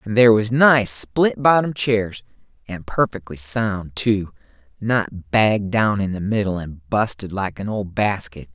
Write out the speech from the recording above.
There was nice split-bottom chairs, and perfectly sound, too, not bagged down in the middle and busted like an old basket.